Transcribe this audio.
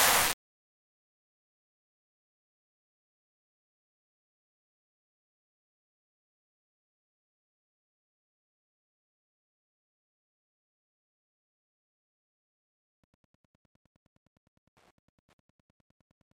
(no speech)